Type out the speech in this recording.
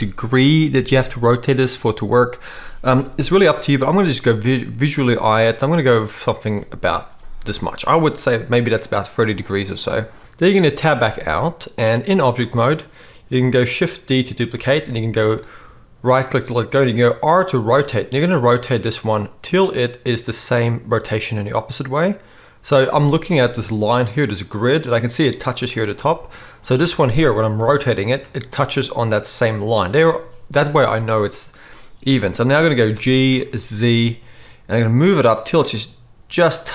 degree that you have to rotate this for it to work. It's really up to you, but I'm going to just go visually eye it. I'm going to go with something about this much. I would say maybe that's about 30 degrees or so. Then you're going to tab back out, and in object mode, you can go Shift D to duplicate, and you can go right click to let go, and you can go R to rotate. And you're going to rotate this one till it is the same rotation in the opposite way. So I'm looking at this line here, this grid, and I can see it touches here at the top. So this one here, when I'm rotating it, it touches on that same line. That way I know it's even. So I'm now going to go G, Z, and I'm going to move it up till it's just